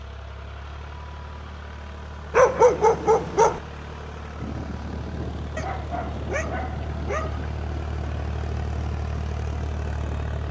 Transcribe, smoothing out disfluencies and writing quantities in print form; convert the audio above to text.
(no speech)